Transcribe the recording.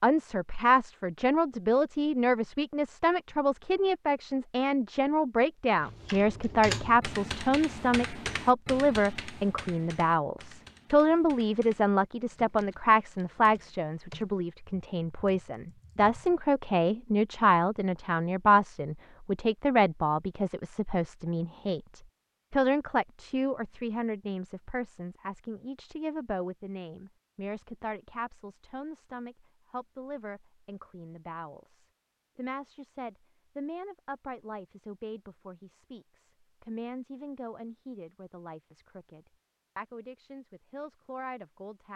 unsurpassed for general debility, nervous weakness, stomach troubles, kidney affections, and general breakdown. Mirror's cathartic capsules tone the stomach, help the liver, and clean the bowels. Children believe it is unlucky to step on the cracks in the flagstones, which are believed to contain poison. Thus, in croquet, no child in a town near Boston would take the red ball because it was supposed to mean hate. Children collect 200 or 300 names of persons, asking each to give a bow with a name. Mirror's cathartic capsules tone the stomach, help the liver, and clean the bowels. The master said, "The man of upright life is obeyed before he speaks. Commands even go unheeded where the life is crooked." Tobacco Addictions with Hill's Chloride of Gold Tab.